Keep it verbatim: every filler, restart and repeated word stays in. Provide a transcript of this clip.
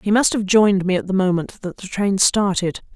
He must have joined me at the moment that the train started.